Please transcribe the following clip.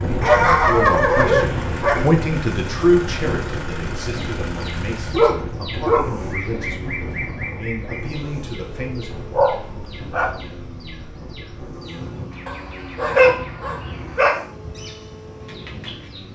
Oral history, pointing to the true charity that existed among Masons, apart from the religious part, and appealing to the famous book.